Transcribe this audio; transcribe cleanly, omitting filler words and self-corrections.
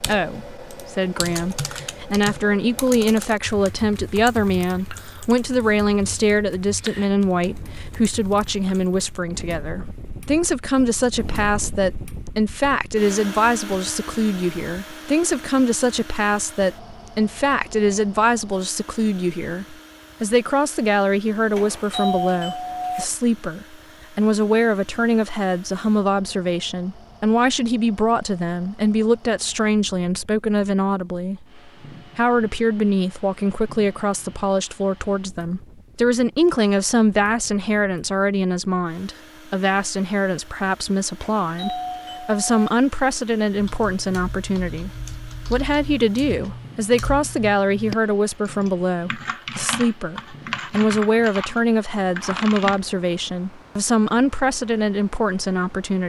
"Oh," said Graham, and after an equally ineffectual attempt at the other man, went to the railing and stared at the distant men in white, who stood watching him and whispering together. "Things have come to such a pass that, in fact, it is advisable to seclude you here. As they crossed the gallery, he heard a whisper from below, "A sleeper," and was aware of a turning of heads, a hum of observation. And why should he be brought to them, and be looked at strangely and spoken of inaudibly? Howard appeared beneath, walking quickly across the polished floor towards them. There was an inkling of some vast inheritance already in his mind, a vast inheritance perhaps misapplied, of some unprecedented importance and opportunity. What had he to do? As they crossed the gallery, he heard a whisper from below, "A sleeper," and was aware of a turning of heads, a hum of observation, of some unprecedented importance and opportunity.